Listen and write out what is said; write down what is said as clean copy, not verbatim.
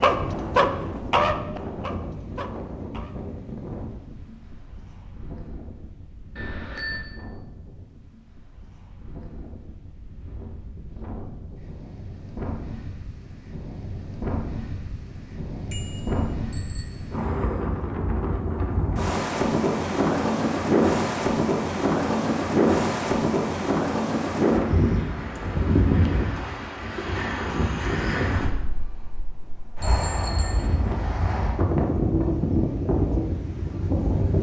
(no speech)